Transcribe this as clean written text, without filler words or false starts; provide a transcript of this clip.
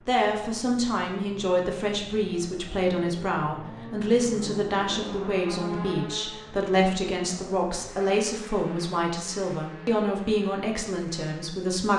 There, for some time, he enjoyed the fresh breeze which played on his brow, and listened to the dash of the waves on the beach, that left against the rocks a lace of foam as white as silver. The honour of being on excellent terms with the smuggler